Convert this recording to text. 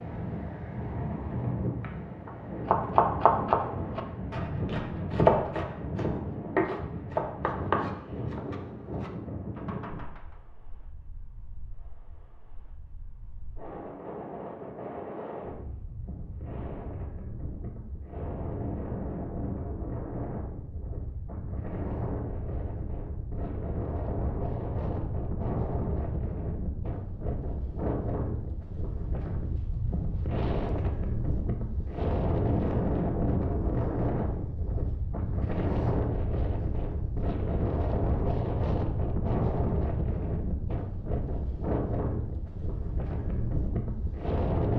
(no speech)